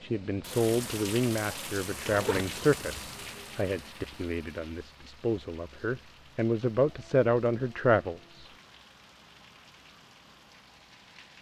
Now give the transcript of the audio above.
She had been sold to the ringmaster of a traveling circus. I had stipulated on this disposal of her, and was about to set out on her travels.